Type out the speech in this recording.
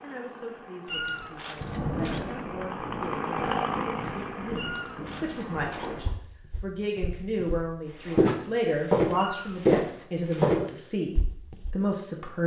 and I was so pleased with these people. I spent more on Gig than I did Tree Canoe, which was my foolishness, for Gig and Canoe were only 3 nights later launched from the decks into the middle of the sea. The most superb